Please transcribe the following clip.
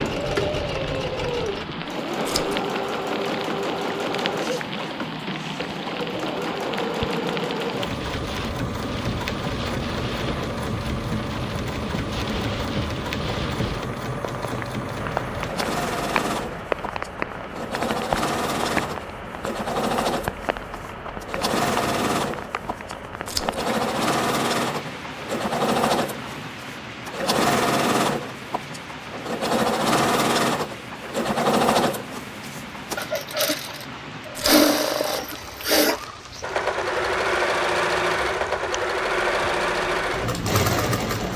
(no speech)